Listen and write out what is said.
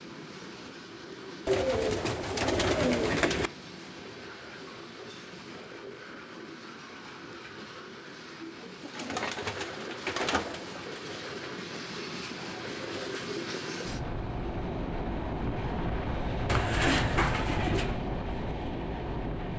(no speech)